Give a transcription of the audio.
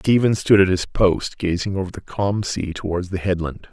Stephen stood at his post, gazing over the calm sea towards the headland.